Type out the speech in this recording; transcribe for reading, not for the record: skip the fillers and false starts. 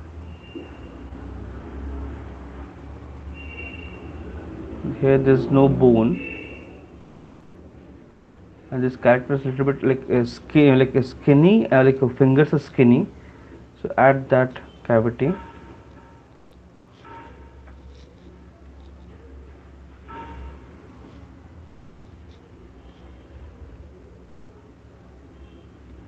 Here there's no bone, and this character is a little bit like a skinny, like your fingers are skinny. So add that cavity.